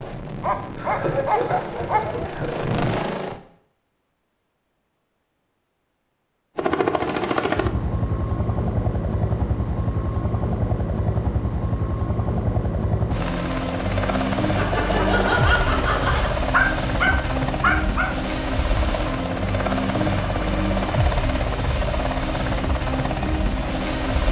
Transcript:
(no speech)